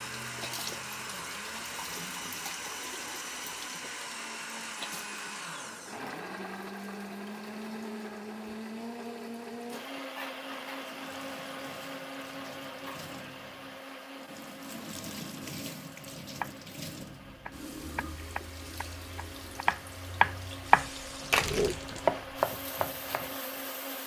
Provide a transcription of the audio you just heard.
(no speech)